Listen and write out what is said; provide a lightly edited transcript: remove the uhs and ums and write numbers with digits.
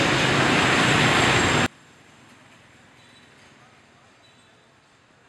(no speech)